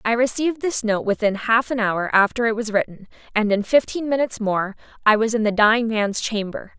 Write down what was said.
I received this note within half an hour after it was written, and in 15 minutes more, I was in the dying man's chamber.